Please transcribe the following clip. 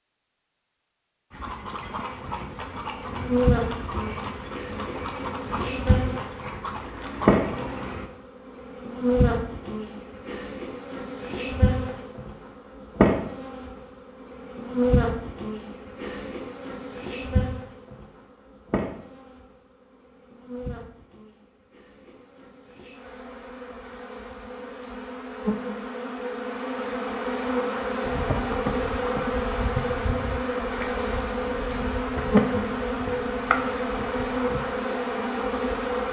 (no speech)